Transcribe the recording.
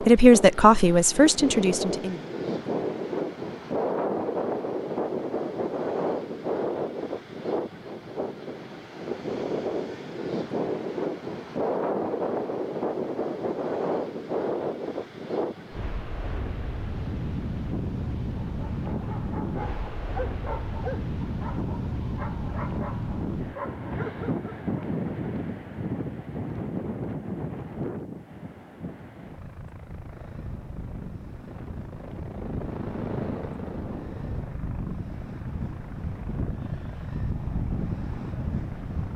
It appears that coffee was first introduced into England.